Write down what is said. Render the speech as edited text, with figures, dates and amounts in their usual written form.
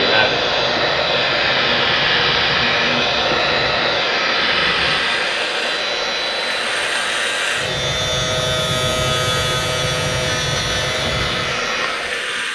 (no speech)